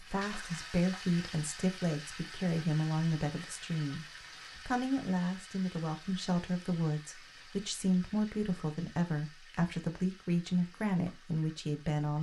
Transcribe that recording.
Fast his bare feet and stiff legs would carry him along the bed of the stream, coming at last into the welcome shelter of the woods, which seemed more beautiful than ever after the bleak region of granite in which he had been all